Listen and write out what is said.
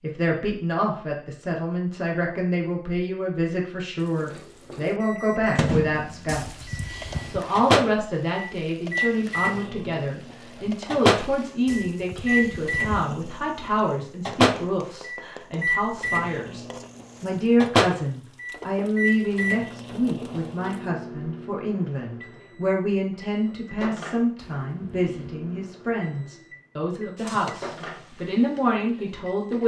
If they're beaten off at the settlements, I reckon they will pay you a visit for sure. They won't go back without scalps. So all the rest of that day they journeyed onward together, until towards evening they came to a town with high towers and steep roofs and tall spires. My dear cousin, I am leaving next week with my husband for England, where we intend to pass some time visiting his friends. Those of the house. But in the morning he told the